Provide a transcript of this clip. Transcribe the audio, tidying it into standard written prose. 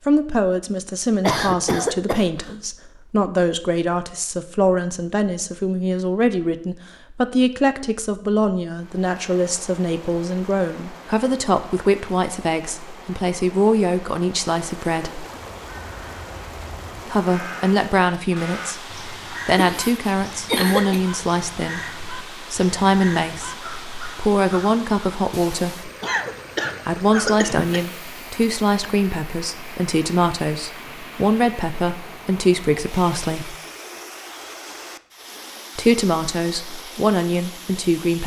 From the poets, Mr. Symonds passes to the painters, not those great artists of Florence and Venice of whom he has already written, but the eclectics of Bologna, the naturalists of Naples and Rome. Cover the top with whipped whites of eggs and place a raw yolk on each slice of bread. Cover and let brown a few minutes. Then add 2 carrots and 1 onion sliced thin, some thyme and mace. Pour over 1 cup of hot water. Add 1 sliced onion, 2 sliced green peppers and 2 tomatoes, 1 red pepper and 2 sprigs of parsley, 2 tomatoes, 1 onion and 2 green peppers.